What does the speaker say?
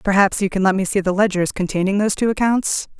Perhaps you can let me see the ledgers containing those two accounts?